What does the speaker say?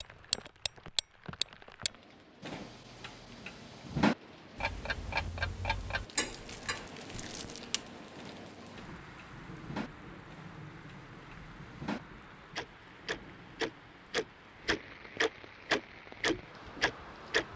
(no speech)